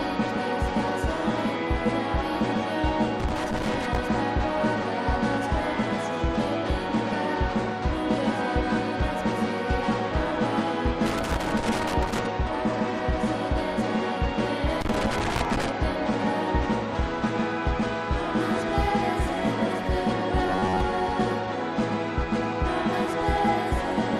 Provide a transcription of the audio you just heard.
(no speech)